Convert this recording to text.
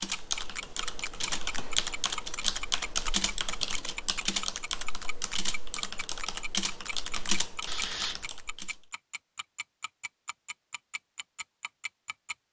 (no speech)